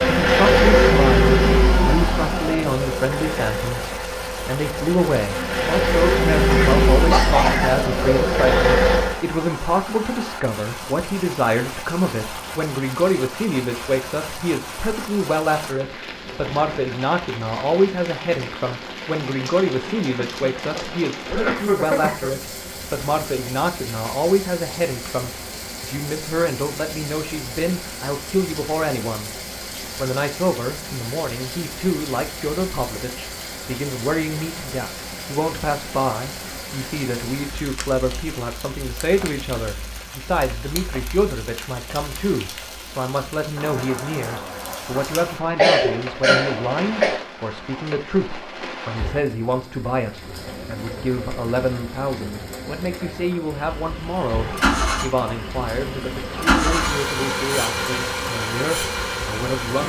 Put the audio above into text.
softly smiled, flew softly on the friendly phantoms, and they flew away. Although Kazanov always thought Kaz was great at frightening, it was impossible to discover what he desired to come of it. When Grigory Vasilyevich wakes up, he is perfectly well after it, but Marfa Ignatievna always has a headache from. When Grigory Vasilyevich wakes up, he is perfectly well after it, but Marfa Ignatievna always has a headache from. If you miss her and don't let me know she's been, I'll kill you before anyone. When the night's over, in the morning, he too, like Fyodor Pavlovich, begins worrying me to death. He won't pass by. You see that we two clever people have something to say to each other. Besides, Dmitri Fyodorovich might come too, so I must let him know he is near. So what you have to find out is whether he is lying or speaking the truth when he says he wants to buy it, and would give 11,000. What makes you say you will have one tomorrow? Ivan inquired with a peculiar irritable curiosity. I would have run